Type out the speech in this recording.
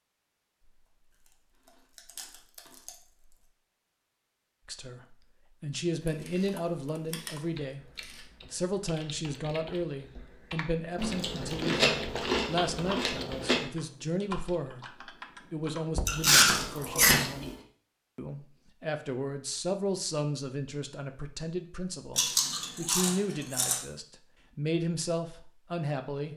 her, and she has been in and out of London every day. Several times she has gone out early and been absent until evening. Last night, with this journey before her, it was almost midnight before she came home. Afterwards, several sums of interest on a pretended principal, which he knew did not exist, made himself, unhappily,